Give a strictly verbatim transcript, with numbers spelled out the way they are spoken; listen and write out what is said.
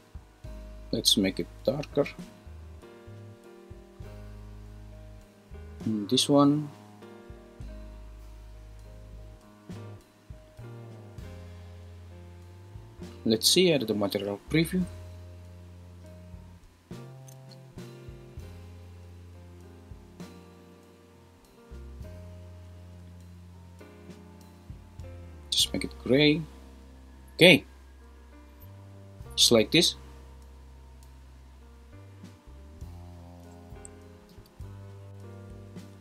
Let's make it darker. And this one. Let's see at the material preview. Just make it gray. Okay. Just like this.